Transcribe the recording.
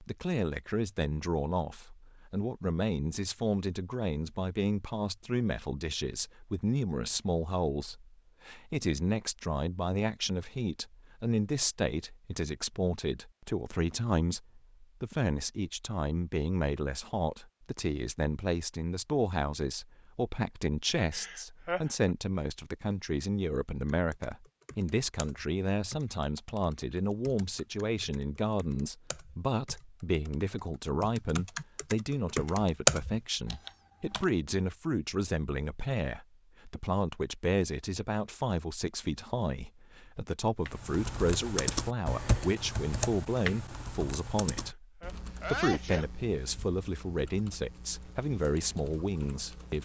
The clear liquor is then drawn off, and what remains is formed into grains by being passed through metal dishes with numerous small holes. It is next dried by the action of heat, and in this state it is exported 2 or 3 times, the furnace each time being made less hot. The tea is then placed in the storehouses, or packed in chests, and sent to most of the countries in Europe and America. In this country they are sometimes planted in a warm situation in gardens, but, being difficult to ripen, they do not arrive at perfection. It breeds in a fruit resembling a pear. The plant which bears it is about 5 or 6 feet high. At the top of the fruit grows a red flower, which, when full blown, falls upon it. The fruit then appears full of little red insects, having very small wings.